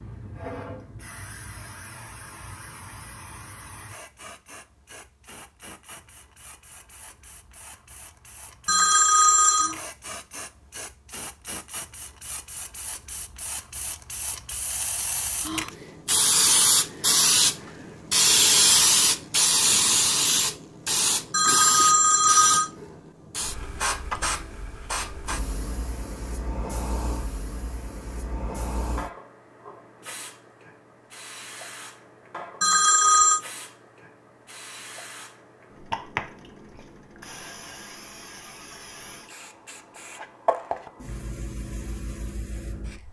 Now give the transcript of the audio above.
(no speech)